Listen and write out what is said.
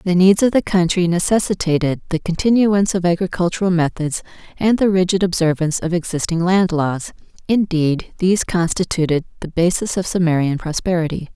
The needs of the country necessitated the continuance of agricultural methods and the rigid observance of existing land laws. Indeed, these constituted the basis of Sumerian prosperity.